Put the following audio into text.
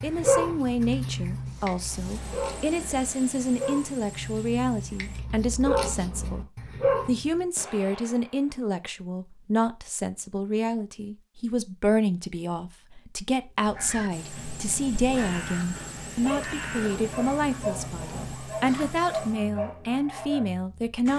In the same way, nature, also, in its essence is an intellectual reality, and is not sensible. The human spirit is an intellectual, not sensible reality. He was burning to be off, to get outside, to see Dea again, not be created from a lifeless body. And without male and female, there cannot